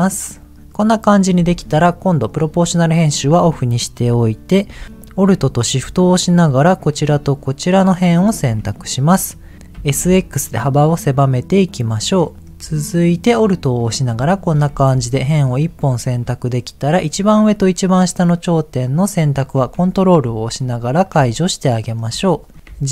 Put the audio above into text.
ます。こんな感じにできたら、今度プロポーショナル編集はオフにしておいて、Alt と Shift を押しながらこちらとこちらの辺を選択します。SX で幅を狭めていきましょう。続いて Alt を押しながらこんな感じで辺を1本選択できたら、一番上と一番下の頂点の選択はコントロールを押しながら解除してあげましょう。